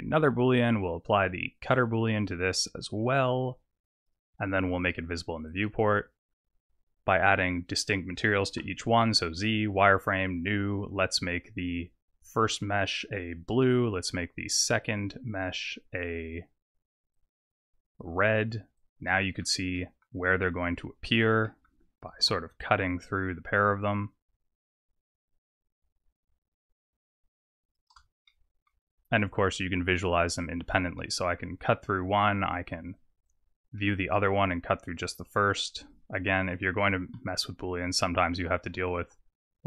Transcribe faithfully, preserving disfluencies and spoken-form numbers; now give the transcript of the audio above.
another Boolean. We'll apply the cutter Boolean to this as well, and then we'll make it visible in the viewport by adding distinct materials to each one. So Z, wireframe, new, let's make the first mesh a blue, let's make the second mesh a red. Now you could see where they're going to appear by sort of cutting through the pair of them. And of course you can visualize them independently. So I can cut through one, I can view the other one and cut through just the first. Again, if you're going to mess with Booleans, sometimes you have to deal with